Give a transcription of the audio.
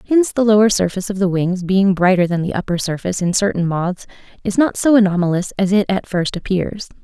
Hence, the lower surface of the wings being brighter than the upper surface in certain moths is not so anomalous as it at first appears.